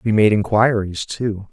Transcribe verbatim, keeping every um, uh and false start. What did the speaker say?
We made inquiries, too.